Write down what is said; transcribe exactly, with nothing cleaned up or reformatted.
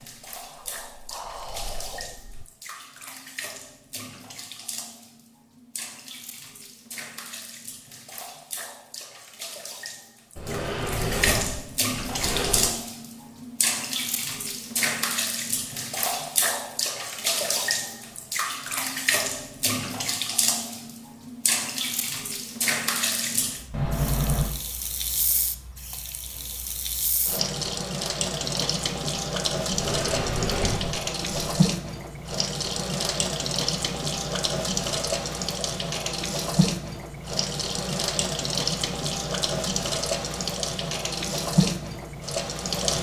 (no speech)